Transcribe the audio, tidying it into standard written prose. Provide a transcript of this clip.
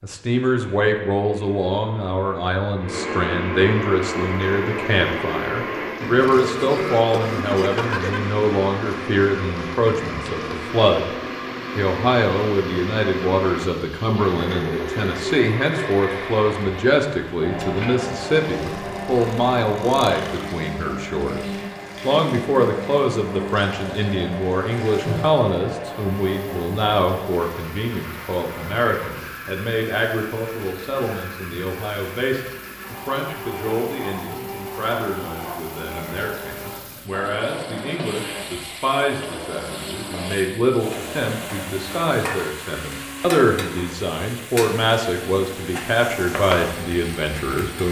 A steamer's wake rolls along our island strand dangerously near the campfire. The river is still falling, however, and we no longer fear the encroachments of the flood. The Ohio, with the united waters of the Cumberland and the Tennessee, henceforth flows majestically to the Mississippi, a full mile wide between her shores. Long before the close of the French and Indian War, English colonists, whom we will now, for convenience, call Americans, had made agricultural settlements in the Ohio basin. The French cajoled the Indians and fraternized with them in their camps, whereas the English despised the savages and made little attempt to disguise their sentiments. Another design, Fort Massac was to be captured by the adventurers,